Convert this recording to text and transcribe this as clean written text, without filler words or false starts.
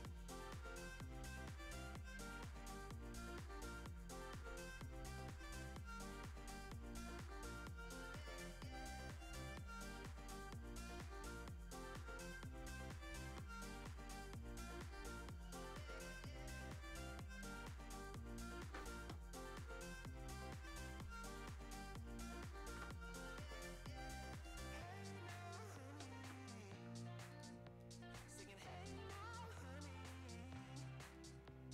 (no speech)